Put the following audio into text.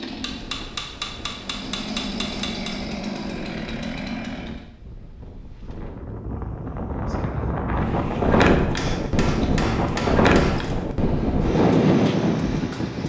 (no speech)